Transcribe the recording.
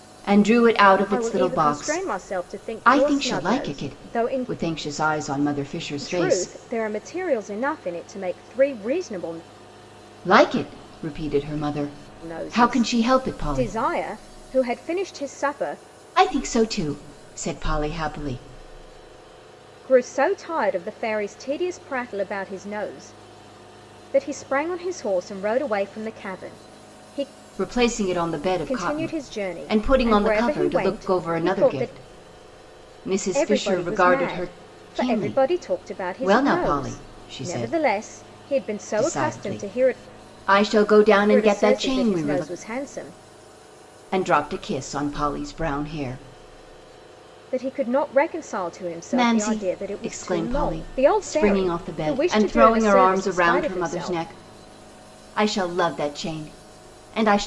and drew it out of its little box. I think she'll like it, Kitty, with anxious eyes on Mother Fisher's face. There are materials enough in it to make 3 reasonable... Like it, repeated her mother. Noses. How can she help it, Polly? Desire, who had finished his supper... I think so too, said Polly happily. Grew so tired of the fairy's tedious prattle about his nose that he sprang on his horse and rode away from the cavern. He replacing it on the bed of cotton his journey, and putting on the cover to look over another gift. Mrs. Fisher regarded her keenly. Everybody talked about his nose. Now, Polly, she said. Nevertheless, he had been so accustomed to hear it. I shall go down and get that chain we were was handsome, and dropped a kiss on Polly's brown hair. That he could not reconcile to himself the idea that it was exclaimed Polly, the old springing off the bed and throwing her arms around her mother's neck. I shall love that chain, and I